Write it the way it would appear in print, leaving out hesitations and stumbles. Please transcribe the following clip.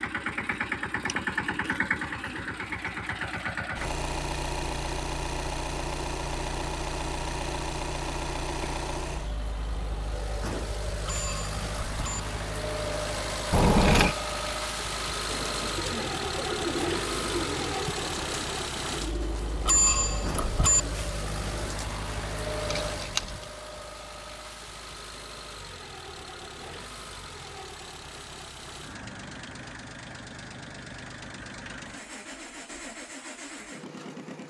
(no speech)